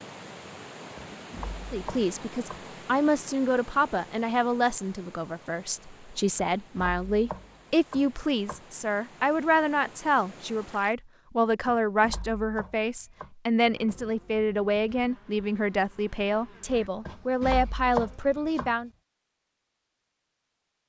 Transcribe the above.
Please, because I must soon go to Papa, and I have a lesson to look over first, she said, mildly. If you please, sir, I would rather not tell, she replied, while the color rushed over her face, and then instantly faded away again, leaving her deathly pale. Table, where lay a pile of prettily bound